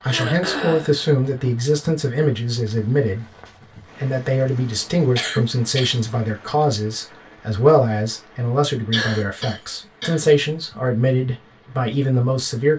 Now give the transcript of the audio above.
I shall henceforth assume that the existence of images is admitted, and that they are to be distinguished from sensations by their causes, as well as, in a lesser degree, by their effects. Sensations are admitted by even the most severe